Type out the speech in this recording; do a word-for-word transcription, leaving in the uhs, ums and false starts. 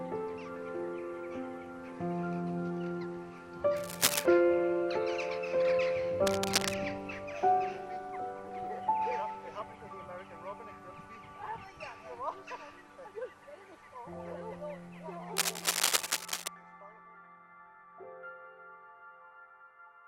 (no speech)